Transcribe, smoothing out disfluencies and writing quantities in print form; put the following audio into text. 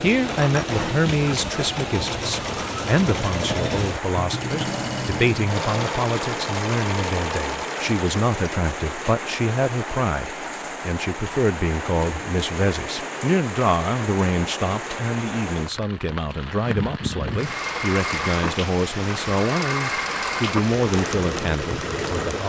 Here I met with Hermes Trismegistus and a bunch of old philosophers debating upon the politics and learning of their day. She was not attractive, but she had her pride, and she preferred being called Miss Vezzis. Near Dar, the rain stopped, and the evening sun came out and dried him up slightly. He recognized a horse when he saw one, and he'd do more than fill a canter for the